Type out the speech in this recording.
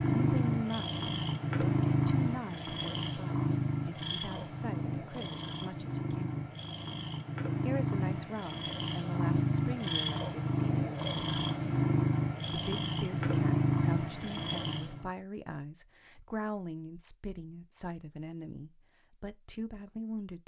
One thing remember, don't get too nigh before you fall, and keep out of sight of the critters as much as you can. Here is a nice rock, and the last spring you are likely to see to your thinking. The big fierce cat crouched in a corner with fiery eyes, growling and spitting at sight of an enemy, but too badly wounded